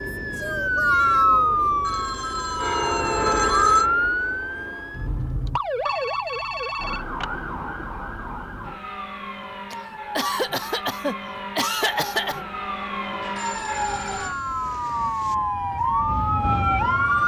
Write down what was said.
It's too loud.